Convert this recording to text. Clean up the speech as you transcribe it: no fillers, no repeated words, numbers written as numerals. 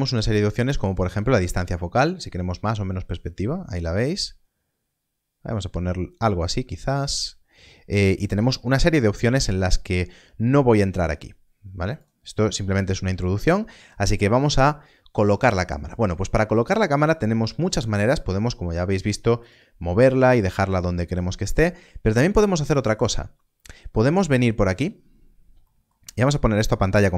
Tenemos una serie de opciones como por ejemplo la distancia focal, si queremos más o menos perspectiva, ahí la veis. Vamos a poner algo así quizás. Y tenemos una serie de opciones en las que no voy a entrar aquí, ¿vale? Esto simplemente es una introducción, así que vamos a colocar la cámara. Bueno, pues para colocar la cámara tenemos muchas maneras. Podemos, como ya habéis visto, moverla y dejarla donde queremos que esté, pero también podemos hacer otra cosa. Podemos venir por aquí y vamos a poner esto a pantalla